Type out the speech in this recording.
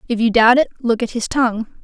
If you doubt it, look at his tongue.